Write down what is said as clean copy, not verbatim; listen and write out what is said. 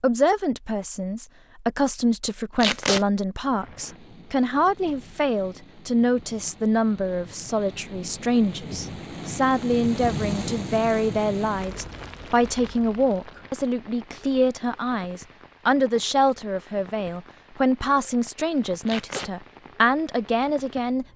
Observant persons, accustomed to frequent the London parks, can hardly have failed to notice the number of solitary strangers, sadly endeavouring to vary their lives by taking a walk. Resolutely cleared her eyes under the shelter of her veil when passing strangers noticed her, and again